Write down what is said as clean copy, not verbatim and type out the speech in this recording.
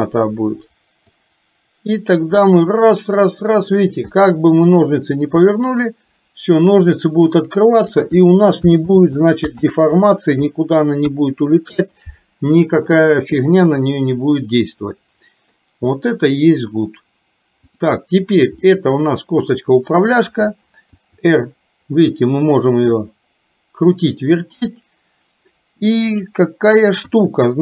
будет. И тогда мы раз, видите, как бы мы ножницы не повернули, все, ножницы будут открываться, и у нас не будет, значит, деформации, никуда она не будет улетать, никакая фигня на нее не будет действовать. Вот это и есть гуд. Так, теперь это у нас косточка-управляшка. R, видите, мы можем ее крутить, вертеть. И какая штука.